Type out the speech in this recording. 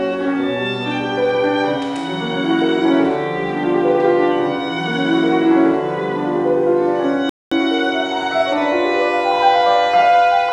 (no speech)